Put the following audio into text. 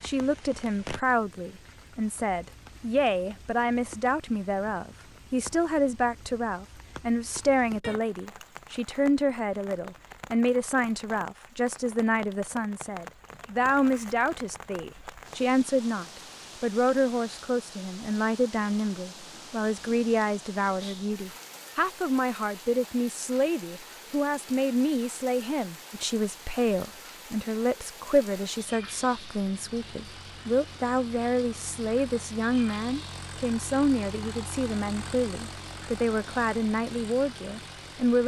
She looked at him proudly, and said, "Yea, but I misdoubt me thereof." He still had his back to Ralph, and was staring at the lady. She turned her head a little, and made a sign to Ralph, just as the Knight of the Sun said, "Thou misdoubtest thee." She answered not, but rode her horse close to him, and lighted down nimbly, while his greedy eyes devoured her beauty. "Half of my heart biddeth me slay thee, who hast made me slay him." But she was pale, and her lips quivered as she said softly and sweetly, "Wilt thou verily slay this young man?" Came so near that he could see the men clearly, for they were clad in knightly war gear, and were